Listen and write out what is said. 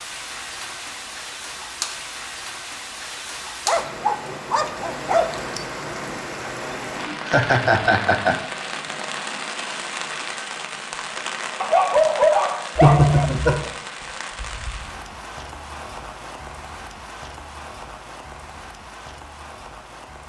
(no speech)